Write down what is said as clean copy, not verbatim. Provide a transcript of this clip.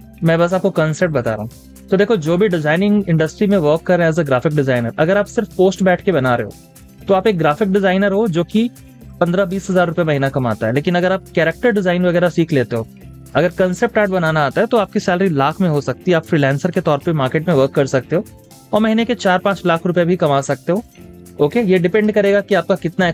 मैं बस आपको कंसेप्ट बता रहा हूँ। तो देखो, जो भी डिजाइनिंग इंडस्ट्री में वर्क कर रहे हैं एज अ ग्राफिक डिजाइनर, अगर आप सिर्फ पोस्ट बैठ के बना रहे हो तो आप एक ग्राफिक डिजाइनर हो जो कि 15-20 हज़ार रुपये महीना कमाता है। लेकिन अगर आप कैरेक्टर डिजाइन वगैरह सीख लेते हो, अगर कंसेप्ट आर्ट बनाना आता है, तो आपकी सैलरी लाख में हो सकती है। आप फ्रीलांसर के तौर पे मार्केट में वर्क कर सकते हो और महीने के 4-5 लाख रुपए भी कमा सकते हो। ओके, ये डिपेंड करेगा कि आपका कितना